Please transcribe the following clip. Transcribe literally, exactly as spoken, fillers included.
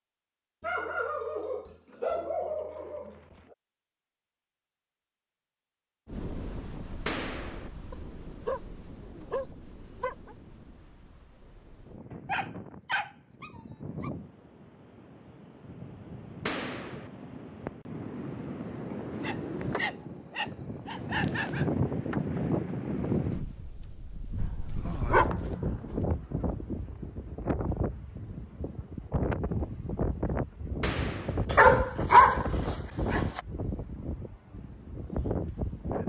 (no speech)